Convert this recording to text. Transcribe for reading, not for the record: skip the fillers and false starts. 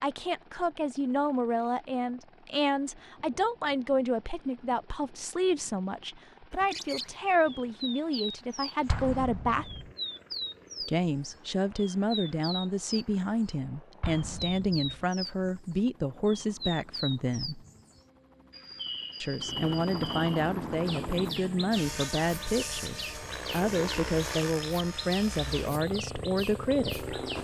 I can't cook, as you know, Marilla, and I don't mind going to a picnic without puffed sleeves so much, but I'd feel terribly humiliated if I had to go without a bath. James shoved his mother down on the seat behind him and, standing in front of her, beat the horses back from them. And wanted to find out if they had paid good money for bad pictures. Others because they were warm friends of the artist or the critic.